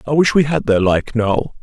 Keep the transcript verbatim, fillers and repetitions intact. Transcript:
I wish we had their like now.